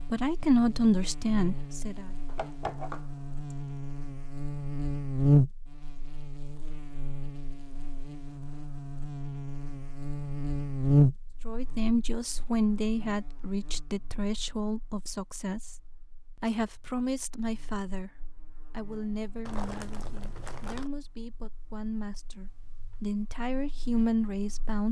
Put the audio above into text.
But I cannot understand, said I. Destroyed them just when they had reached the threshold of success. I have promised my father I will never marry him. There must be but one master. The entire human race bound